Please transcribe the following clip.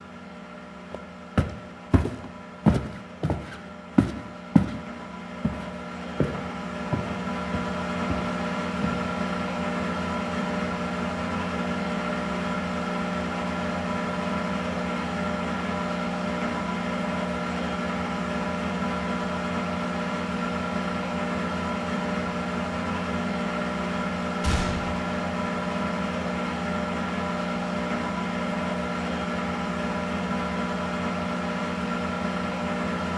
(no speech)